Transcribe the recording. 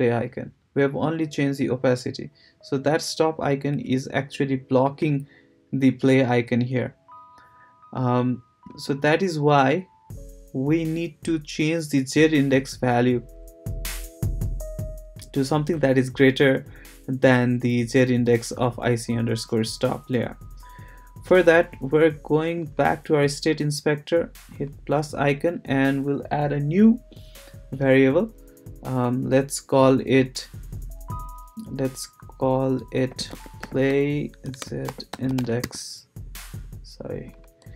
icon. We have only changed the opacity. So that stop icon is actually blocking the play icon here. So that is why we need to change the z-index value to something that is greater than the z-index of IC_stop layer. For that, we're going back to our state inspector, hit plus icon, and we'll add a new variable. Let's call it play z-index.